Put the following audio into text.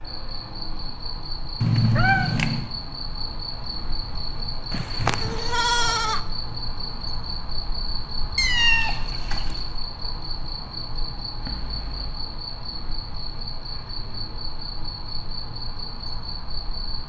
(no speech)